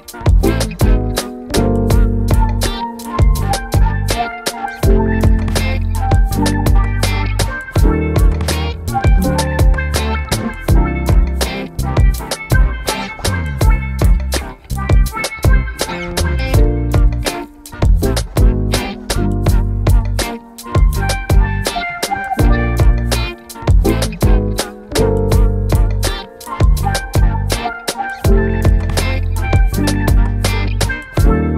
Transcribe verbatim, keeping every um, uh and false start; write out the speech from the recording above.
(no speech)